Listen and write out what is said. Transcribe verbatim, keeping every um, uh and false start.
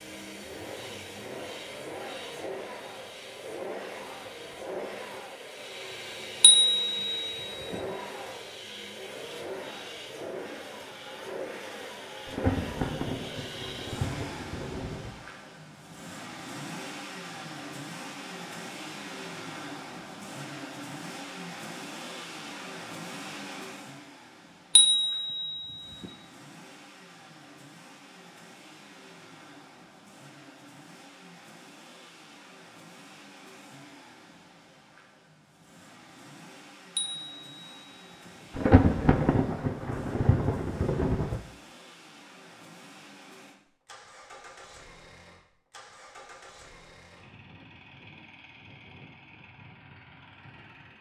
(no speech)